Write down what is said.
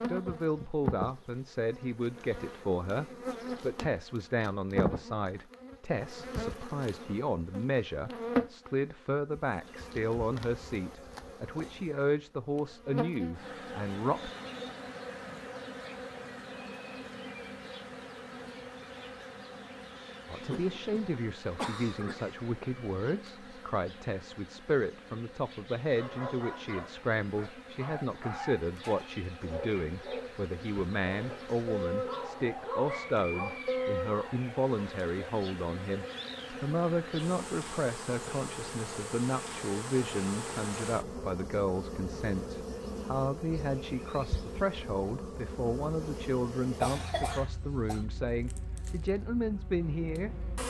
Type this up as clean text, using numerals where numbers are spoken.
D'Urberville pulled up and said he would get it for her, but Tess was down on the other side. Tess, surprised beyond measure, slid further back still on her seat, at which he urged the horse anew and rocked. "Ought to be ashamed of yourself for using such wicked words," cried Tess with spirit from the top of the hedge into which she had scrambled. She had not considered what she had been doing, whether he were man or woman, stick or stone, in her involuntary hold on him. Her mother could not repress her consciousness of the nuptial vision conjured up by the girl's consent. Hardly had she crossed the threshold before one of the children danced across the room, saying, "The gentleman's been here."